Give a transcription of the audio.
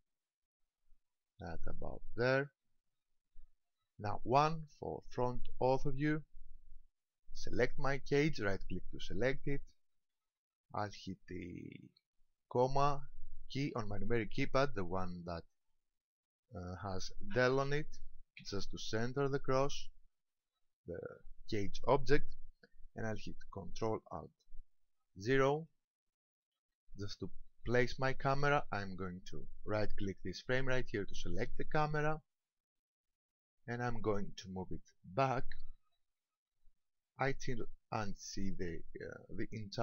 That about there. Now one for front ortho view. Select my cage, right click to select it. I'll hit the comma key on my numeric keypad, the one that has del on it, just to center the cross, the cage object, and I'll hit Ctrl Alt 0 just to place my camera. I'm going to right click this frame right here to select the camera, and I'm going to move it back until I see the entire